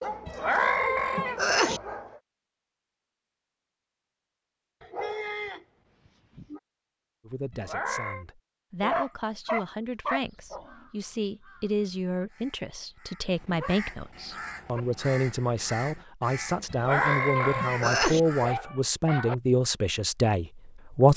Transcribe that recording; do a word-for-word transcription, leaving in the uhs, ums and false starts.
Over the desert sand. That will cost you a hundred francs. You see, it is your interest to take my banknotes. On returning to my cell, I sat down and wondered how my poor wife was spending the auspicious day. What